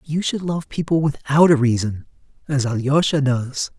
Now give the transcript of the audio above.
You should love people without a reason, as Alyosha does.